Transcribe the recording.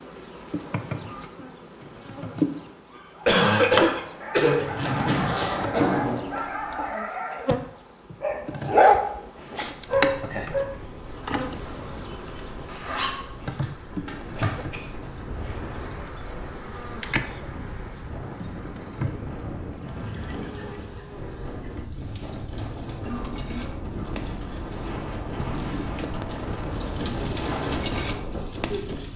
(no speech)